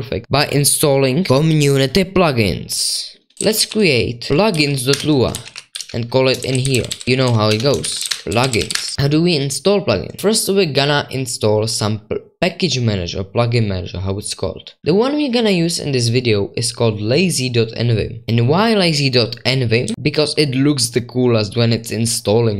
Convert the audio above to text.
by installing community plugins. Let's create plugins.lua and call it in here. You know how it goes. Plugins. How do we install plugins? First we're gonna install some package manager, plugin manager, how it's called. The one we're gonna use in this video is called lazy.nvim. And why lazy.nvim? Because it looks the coolest when it's installing.